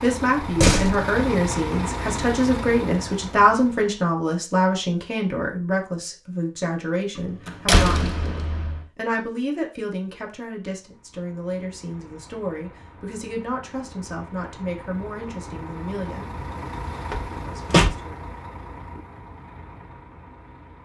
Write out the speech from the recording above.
Miss Matthews, in her earlier scenes, has touches of greatness which 1,000 French novelists lavishing candor and reckless of exaggeration have not. And I believe that Fielding kept her at a distance during the later scenes of the story because he could not trust himself not to make her more interesting than Amelia.